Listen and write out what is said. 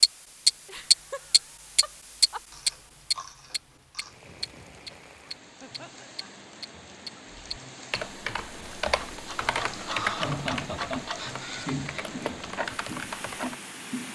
(no speech)